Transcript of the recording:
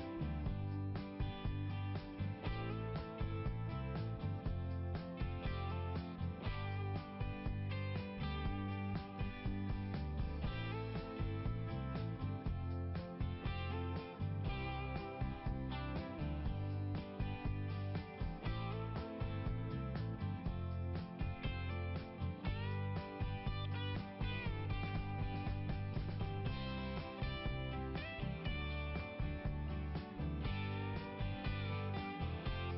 (no speech)